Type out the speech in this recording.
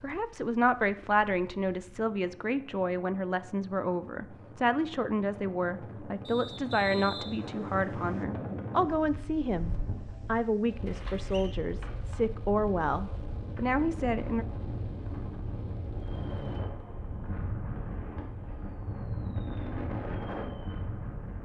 Perhaps it was not very flattering to notice Sylvia's great joy when her lessons were over, sadly shortened as they were by Philip's desire not to be too hard upon her. "I'll go and see him. I've a weakness for soldiers, sick or well." But now he said